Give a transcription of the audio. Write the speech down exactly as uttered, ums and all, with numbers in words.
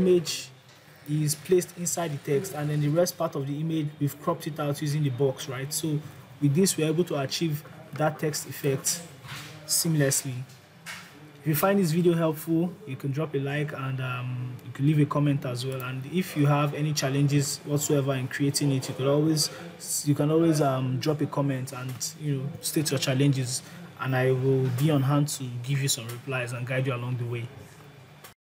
image is placed inside the text, and then the rest part of the image we've cropped it out using the box, right? So with this we're able to achieve that text effect seamlessly. If you find this video helpful, you can drop a like, and um, you can leave a comment as well. And if you have any challenges whatsoever in creating it, you can always you can always um, drop a comment and, you know, state your challenges, and I will be on hand to give you some replies and guide you along the way.